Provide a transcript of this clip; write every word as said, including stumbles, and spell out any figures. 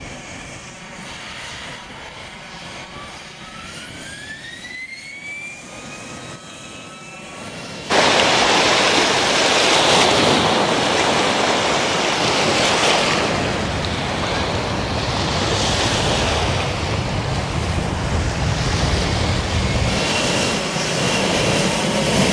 (no speech)